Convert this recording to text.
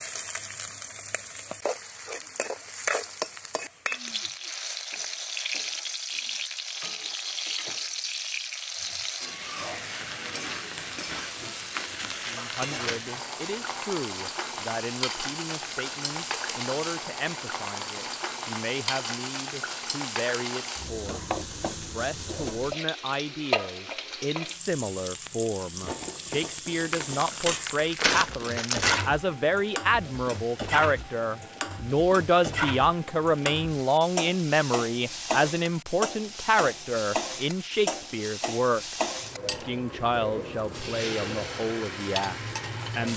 It is true that in repeating a statement, in order to emphasize it, you may have need to vary its form, express coordinate ideas in similar form. Shakespeare does not portray Catherine as a very admirable character, nor does Bianca remain long in memory as an important character in Shakespeare's work. King Child shall play on the whole of the act, and